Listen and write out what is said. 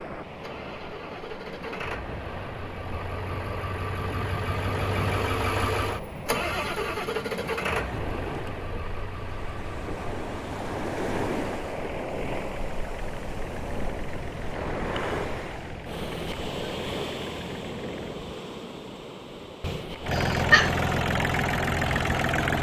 (no speech)